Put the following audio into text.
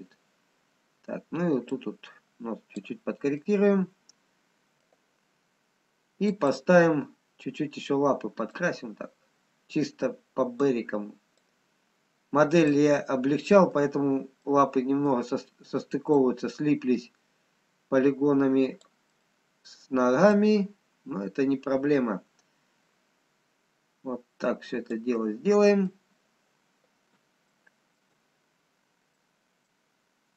Так, ну и тут вот у нас чуть-чуть подкорректируем. И поставим чуть-чуть еще лапы, подкрасим так. Чисто по берикам. Модель я облегчал, поэтому лапы немного состыковываются, слиплись полигонами с ногами. Но это не проблема. Вот так все это дело сделаем.